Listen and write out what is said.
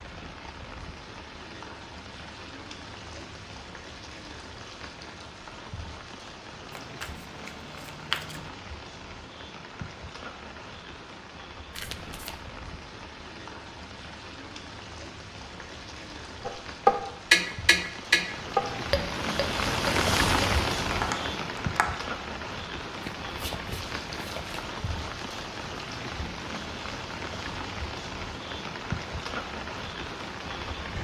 (no speech)